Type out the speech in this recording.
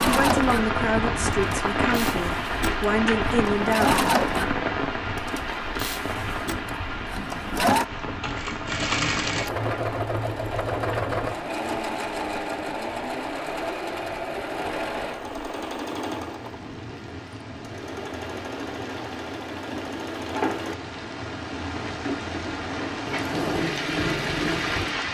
He went along the crowded streets from Canfield, winding in and out.